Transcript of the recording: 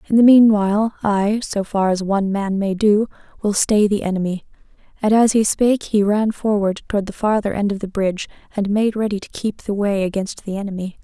In the meanwhile, I, so far as one man may do, will stay the enemy." And as he spake, he ran forward toward the farther end of the bridge, and made ready to keep the way against the enemy.